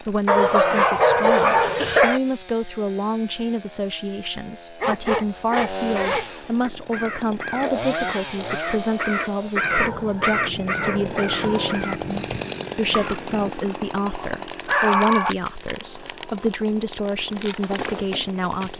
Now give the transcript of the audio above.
But when the resistance is strong, then we must go through a long chain of associations, are taken far afield, and must overcome all the difficulties which present themselves as critical objections to the association technique. The ship itself is the author, or one of the authors, of the dream distortion whose investigation now occupies